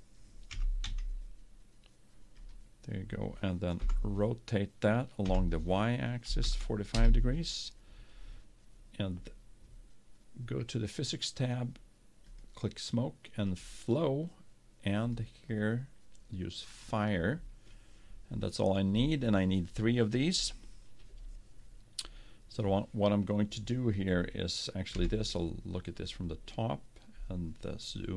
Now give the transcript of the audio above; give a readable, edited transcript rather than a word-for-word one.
There you go, and then rotate that along the y-axis 45 degrees, and go to the Physics tab, click Smoke and Flow, and here use Fire, and that's all I need, and I need 3 of these. So what I'm going to do here is actually this. I'll look at this from the top and zoom